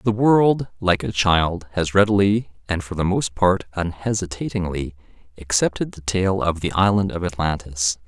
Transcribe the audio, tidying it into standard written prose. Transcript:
The world, like a child, has readily, and for the most part unhesitatingly, accepted the tale of the island of Atlantis.